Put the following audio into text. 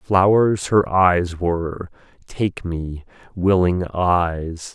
Flowers her eyes were, take me, willing eyes.